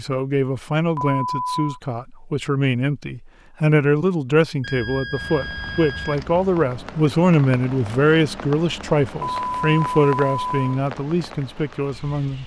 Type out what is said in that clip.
so gave a final glance at Sue's cot, which remained empty, and at her little dressing table at the foot, which, like all the rest, was ornamented with various girlish trifles, framed photographs being not the least conspicuous among them.